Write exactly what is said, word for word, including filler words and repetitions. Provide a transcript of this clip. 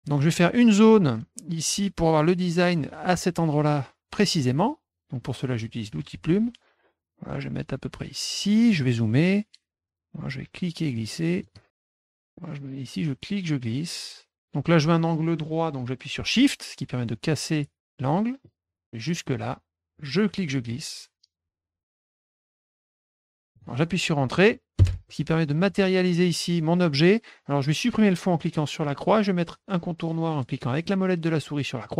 Donc je vais faire une zone ici pour avoir le design à cet endroit-là précisément. Donc pour cela j'utilise l'outil plume. Voilà, je vais mettre à peu près ici, je vais zoomer. Voilà, je vais cliquer et glisser. Voilà, je me mets ici, je clique, je glisse. Donc là je veux un angle droit, donc j'appuie sur Shift, ce qui permet de casser l'angle. Jusque là, je clique, je glisse. J'appuie sur Entrée, ce qui permet de matérialiser ici mon objet. Alors je vais supprimer le fond en cliquant sur la croix, je vais mettre un contour noir en cliquant avec la molette de la souris sur la croix.